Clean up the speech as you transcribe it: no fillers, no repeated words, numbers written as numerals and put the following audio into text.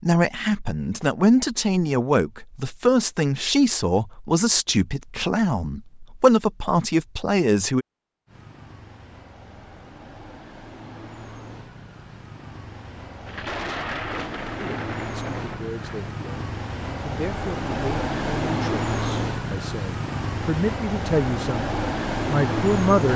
Now it happened that when Titania woke, the first thing she saw was a stupid clown, one of a party of players who and therefore you made a choice. I said, permit me to tell you something. My poor mother